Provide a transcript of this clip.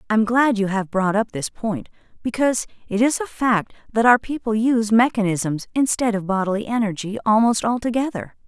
I'm glad you have brought up this point, because it is a fact that our people use mechanisms instead of bodily energy almost altogether.